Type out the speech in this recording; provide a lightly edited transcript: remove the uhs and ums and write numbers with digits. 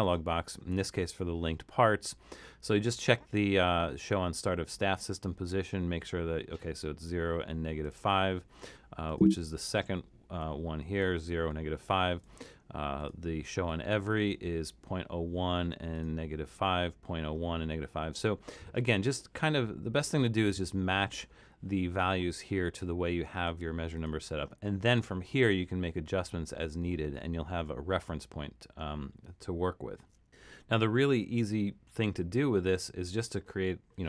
dialog box, in this case for the linked parts. So you just check the show on start of staff system position, make sure that, okay, so it's 0 and -5, which is the second one here, 0, -5. The show on every is 0.01 and -5, 0.01 and -5. So again, just kind of the best thing to do is just match the values here to the way you have your measure number set up, and then from here you can make adjustments as needed, and you'll have a reference point to work with. Now the really easy thing to do with this is just to create,